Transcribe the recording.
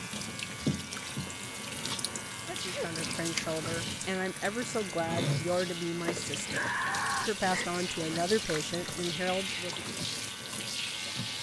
That's just under Frank's shoulder, and I'm ever so glad you're to be my sister. Her passed on to another patient, and Harold was